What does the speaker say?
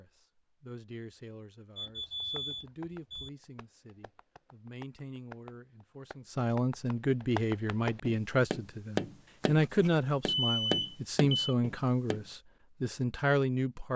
those dear sailors of ours, so that the duty of policing the city, of maintaining order, enforcing silence and good behavior might be entrusted to them. And I could not help smiling. It seemed so incongruous, this entirely new part